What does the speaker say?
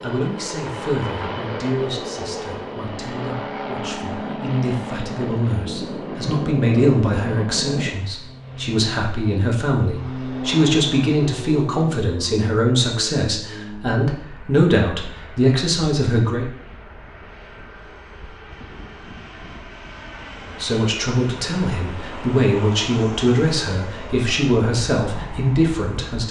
I will only say further that my dearest sister, my tender, watchful, indefatigable nurse, has not been made ill by her exertions. She was happy in her family. She was just beginning to feel confidence in her own success, and, no doubt, the exercise of her great... So much trouble to tell him the way in which he ought to address her if she were herself indifferent as to